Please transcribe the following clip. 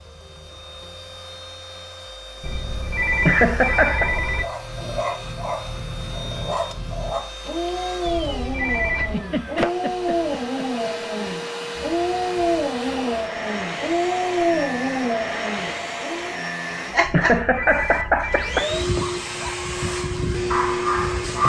(no speech)